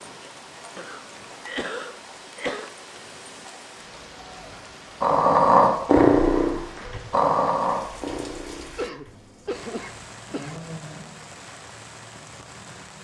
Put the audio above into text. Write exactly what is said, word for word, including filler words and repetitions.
(no speech)